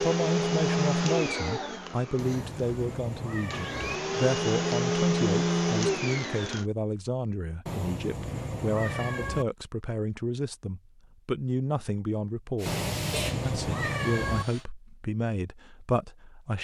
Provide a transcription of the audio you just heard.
From my information off Malta, I believed they were gone to Egypt. Therefore, on the 28th, I was communicating with Alexandria in Egypt, where I found the Turks preparing to resist them, but knew nothing beyond report. Answer will, I hope, be made, but